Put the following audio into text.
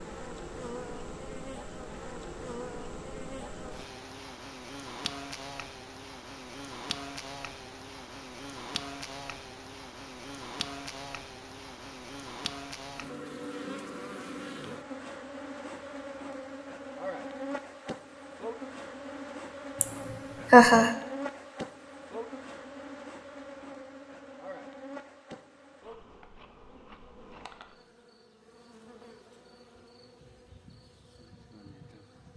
Haha.